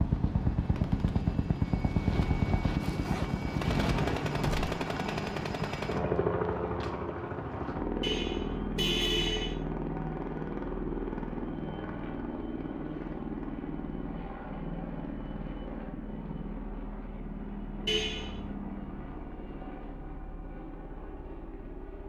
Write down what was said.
(no speech)